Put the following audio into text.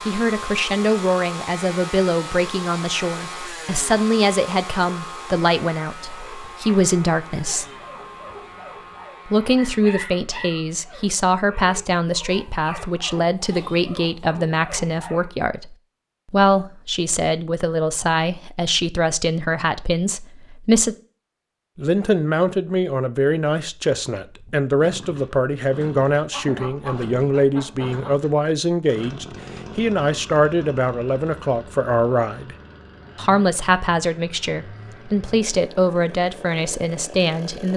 He heard a crescendo roaring as of a billow breaking on the shore. As suddenly as it had come, the light went out. He was in darkness. Looking through the faint haze, he saw her pass down the straight path which led to the great gate of the Maxineff workyard. "Well," she said with a little sigh, as she thrust in her hat-pins, Linton mounted me on a very nice chestnut, and the rest of the party having gone out shooting, and the young ladies being otherwise engaged, he and I started about 11 o'clock for our ride." Harmless haphazard mixture, and placed it over a dead furnace in a stand in the